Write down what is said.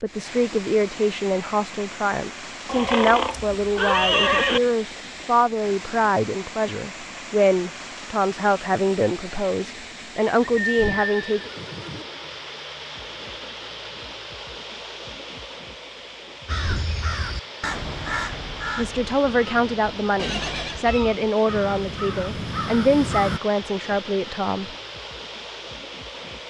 but the streak of irritation and hostile triumph seemed to melt for a little while into pure fatherly pride and pleasure, when, Tom's health having been proposed, and Uncle Dean having taken Mr. Tulliver counted out the money, setting it in order on the table, and then said, glancing sharply at Tom,